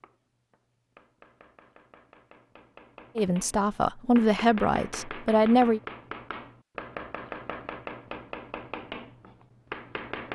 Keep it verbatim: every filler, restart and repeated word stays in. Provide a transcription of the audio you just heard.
Even Staffa, one of the Hebrides, but I'd never